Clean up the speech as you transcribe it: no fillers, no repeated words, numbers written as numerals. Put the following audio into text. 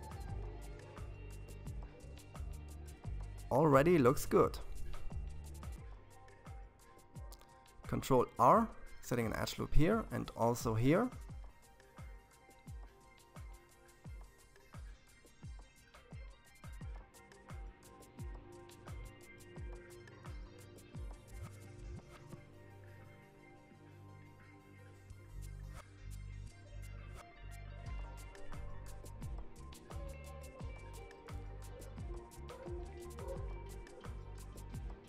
Already looks good. Control R, setting an edge loop here and also here.